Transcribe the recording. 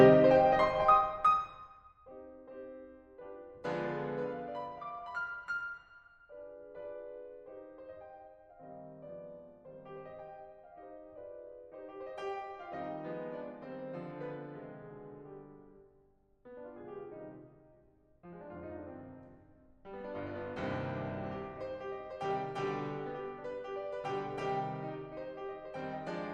(no speech)